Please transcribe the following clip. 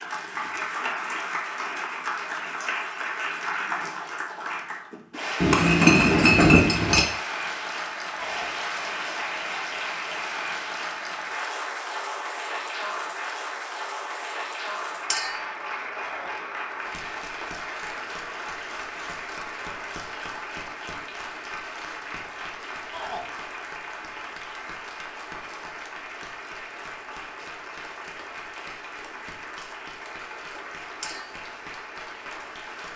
(no speech)